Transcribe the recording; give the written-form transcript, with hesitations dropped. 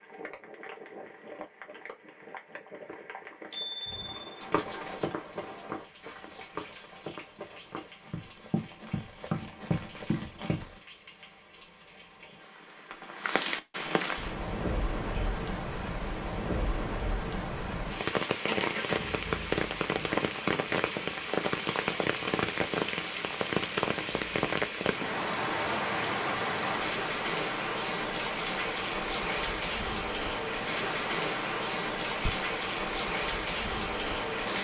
(no speech)